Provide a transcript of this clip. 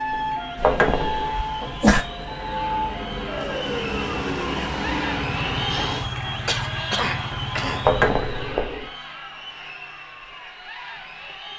(no speech)